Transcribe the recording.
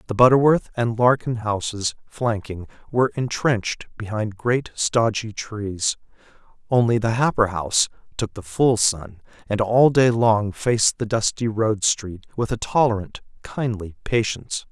The Butterworth and Larkin houses flanking were entrenched behind great stodgy trees. Only the Happer house took the full sun, and all day long faced the dusty road street with a tolerant, kindly patience.